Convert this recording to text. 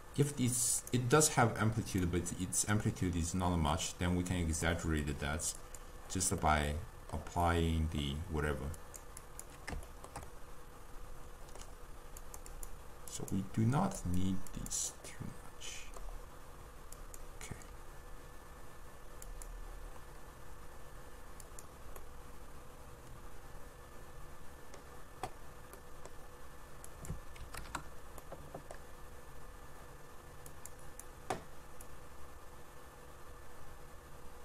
If it does have amplitude, but its amplitude is not much, then we can exaggerate that just by applying the whatever. So we do not need these too much. Okay.